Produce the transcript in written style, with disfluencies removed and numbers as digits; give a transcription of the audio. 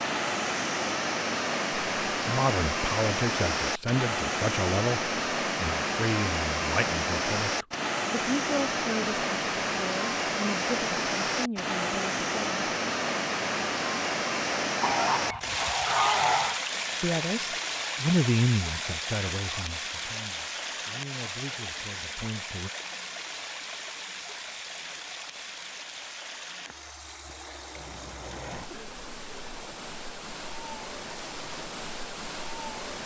Modern politics has descended to such a level in our free and enlightened republic. If you feel sure this country is yours, then it's difficult to be senior from the day it began. The others? When are the Indians have fled away from the Potomac, running obliquely toward the point to which...